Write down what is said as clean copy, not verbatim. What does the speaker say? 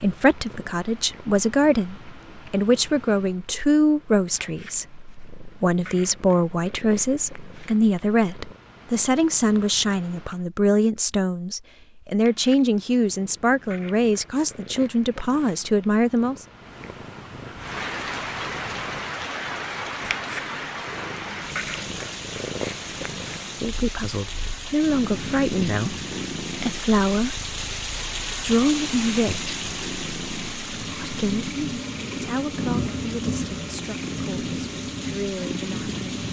In front of the cottage was a garden, in which were growing 2 rose trees. One of these bore white roses, and the other red. The setting sun was shining upon the brilliant stones, and their changing hues and sparkling rays caused the children to pause to admire them also. Deeply puzzled, no longer frightened now, a flower, drawn and red. What can it be? The tower clock in the distance struck the chords with dreary monotony.